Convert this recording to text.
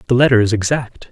The letter is exact.